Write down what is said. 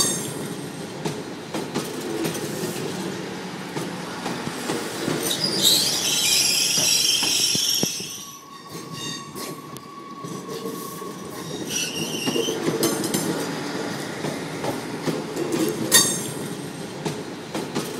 (no speech)